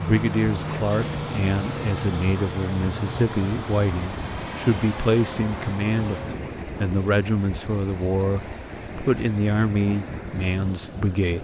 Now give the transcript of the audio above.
Brigadiers Clark and, as a native of Mississippi, Whiting, should be placed in command of it, and the regiments for the war put in the Army Man's Brigade.